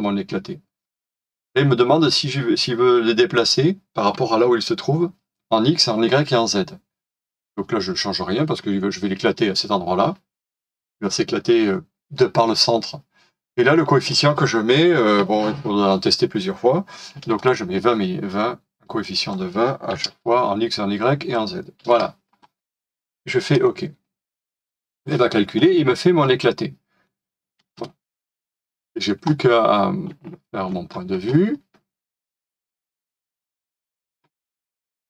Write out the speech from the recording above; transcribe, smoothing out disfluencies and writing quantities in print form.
Comment l'éclater. Et il me demande s'il veut les déplacer par rapport à là où ils se trouvent, en X, en Y et en Z. Donc là, je ne change rien parce que je vais l'éclater à cet endroit-là. Il va s'éclater de par le centre. Et là, le coefficient que je mets, bon, il faudra en tester plusieurs fois. Donc là, je mets 20, mais 20, un coefficient de 20 à chaque fois en X, en Y et en Z. Voilà. Je fais OK. Il va calculer, il me fait mon éclaté. J'ai plus qu'à faire mon point de vue.